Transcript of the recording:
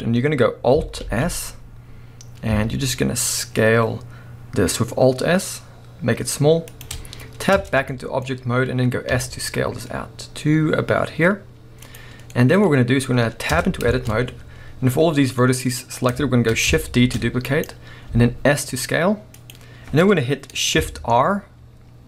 And you're going to go Alt-S, and you're just going to scale this with Alt-S, make it small, tap back into object mode, and then go S to scale this out to about here. And then what we're going to do is we're going to tab into edit mode, and for all of these vertices selected, we're going to go Shift D to duplicate, and then S to scale. And then we're going to hit Shift R